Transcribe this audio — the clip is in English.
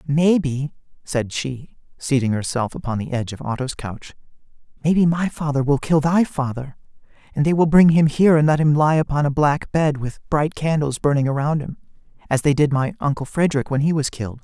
"Maybe," said she, seating herself upon the edge of Otto's couch, "maybe my father will kill thy father, and they will bring him here and let him lie upon a black bed with bright candles burning around him, as they did my Uncle Frederick when he was killed.